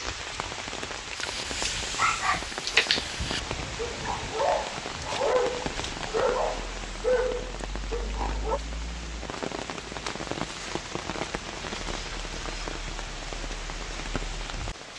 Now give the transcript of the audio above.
(no speech)